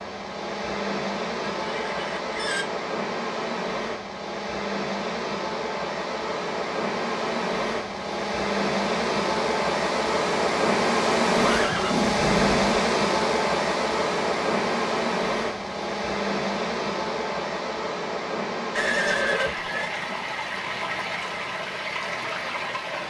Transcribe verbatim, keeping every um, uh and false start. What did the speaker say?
(no speech)